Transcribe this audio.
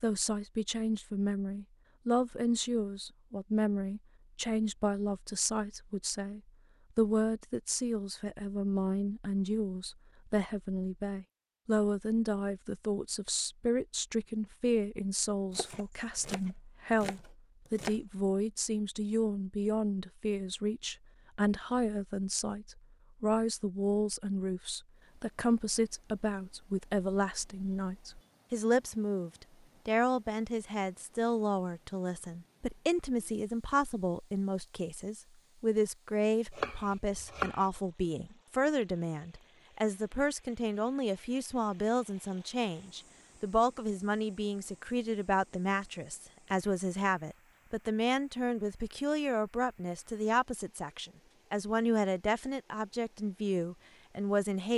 though sight be changed for memory. Love ensures what memory, changed by love to sight, would say, the word that seals forever mine and yours the heavenly bay. Lower than dive the thoughts of spirit-stricken fear in souls forecasting hell. The deep void seems to yawn beyond fear's reach, and higher than sight rise the walls and roofs that compass it about with everlasting night. His lips moved. Daryl bent his head still lower to listen. But intimacy is impossible in most cases with this grave, pompous, and awful being. Further demand, as the purse contained only a few small bills and some change, the bulk of his money being secreted about the mattress, as was his habit. But the man turned with peculiar abruptness to the opposite section, as one who had a definite object in view and was in haste